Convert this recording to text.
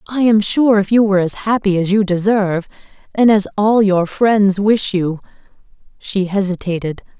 I am sure if you were as happy as you deserve, and as all your friends wish you—" She hesitated,